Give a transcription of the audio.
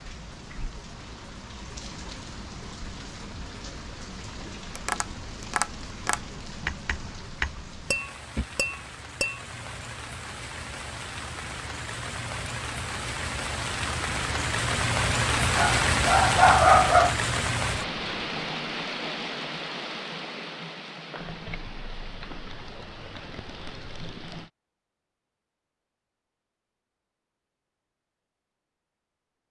(no speech)